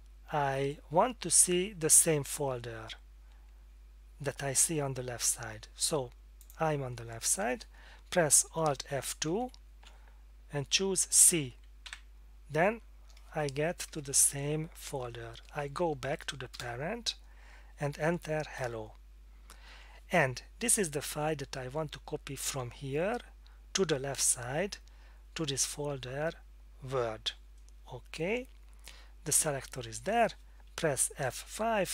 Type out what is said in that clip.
I want to see the same folder that I see on the left side. So I'm on the left side, press Alt F2 and choose C. Then I get to the same folder. I go back to the parent and enter hello. And this is the file that I want to copy from here to the left side to this folder Word. Okay, the selector is there, press F5